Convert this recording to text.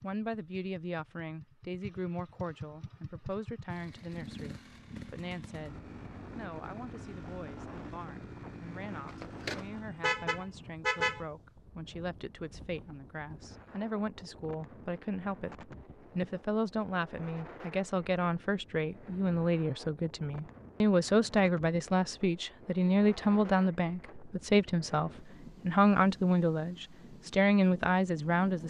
Won by the beauty of the offering, Daisy grew more cordial and proposed retiring to the nursery, but Nan said, "No, I want to see the boys in the barn," and ran off, swinging her hat by one string till it broke when she left it to its fate on the grass. I never went to school, but I couldn't help it, and if the fellows don't laugh at me, I guess I'll get on first-rate. You and the lady are so good to me. He was so staggered by this last speech that he nearly tumbled down the bank, but saved himself, and hung onto the window ledge, staring in with eyes as round as the